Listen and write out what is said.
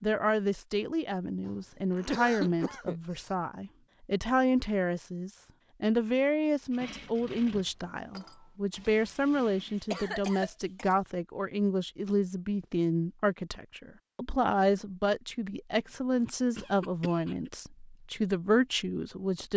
There are the stately avenues and retirements of Versailles, Italian terraces, and a various mixed Old English style, which bears some relation to the domestic Gothic or English Elizabethan architecture, applies but to the excellences of Avournance, to the virtues which